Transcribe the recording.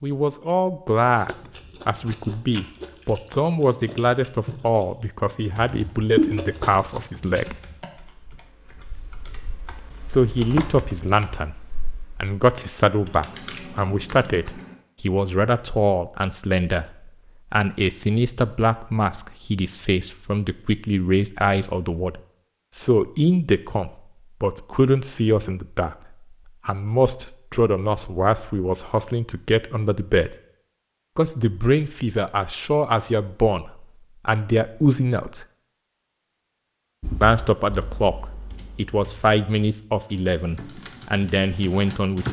We was all glad as we could be, but Tom was the gladdest of all because he had a bullet in the calf of his leg. So he lit up his lantern and got his saddlebags, and we started. He was rather tall and slender, and a sinister black mask hid his face from the quickly raised eyes of the warden. So in they come, but couldn't see us in the dark, and must trod on us whilst we was hustling to get under the bed. Got the brain fever as sure as you're born, and they're oozing out. Glanced up at the clock. It was 5 minutes of 11, and then he went on with